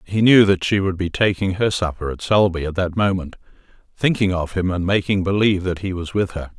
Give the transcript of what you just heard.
He knew that she would be taking her supper at Selby at that moment, thinking of him and making believe that he was with her.